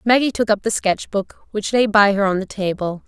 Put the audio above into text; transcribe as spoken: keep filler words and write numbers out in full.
Maggie took up the sketchbook, which lay by her on the table.